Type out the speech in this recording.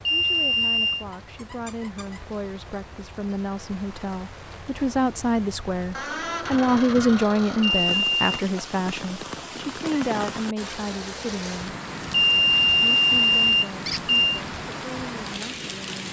Usually at 9 o'clock, she brought in her employer's breakfast from the Nelson Hotel, which was outside the square, and while he was enjoying it in bed, after his fashion, she cleaned out and made tidy the sitting room. Miss Vincenzo, he said, preferred a more natural arrangement.